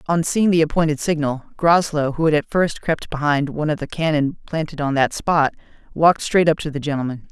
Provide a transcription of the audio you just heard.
On seeing the appointed signal, Groslow, who had at first crept behind one of the cannon planted on that spot, walked straight up to the gentleman.